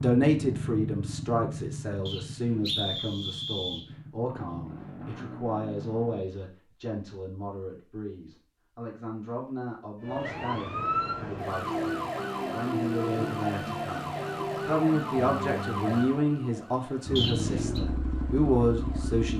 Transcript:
Donated freedom strikes its sails as soon as there comes a storm or calm. It requires always a gentle and moderate breeze. Alexandrovna Oblonskaya advised when he was over there to come, coming with the object of renewing his offer to her sister, who would, so she